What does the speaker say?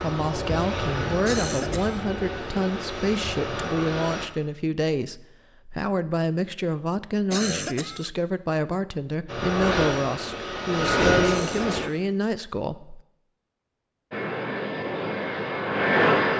Moscow came word of a 100-ton spaceship to be launched in a few days, powered by a mixture of vodka and orange juice discovered by a bartender in Novorossiysk who was studying chemistry in night school.